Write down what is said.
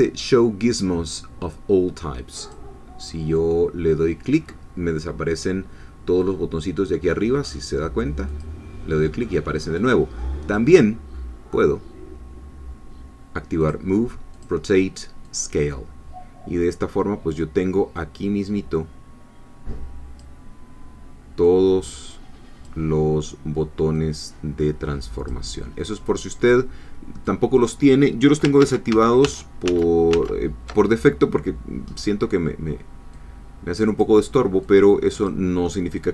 Show gizmos of all types. Si yo le doy clic, me desaparecen todos los botoncitos de aquí arriba. Si se da cuenta, le doy clic y aparecen de nuevo. También puedo activar Move, Rotate, Scale. Y de esta forma pues yo tengo aquí mismito todos los botones de transformación. Eso es por si usted tampoco los tiene. Yo los tengo desactivados por defecto porque siento que me hacen un poco de estorbo, pero eso no significa